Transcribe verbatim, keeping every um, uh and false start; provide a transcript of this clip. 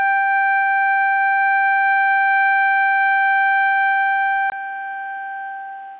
(no speech)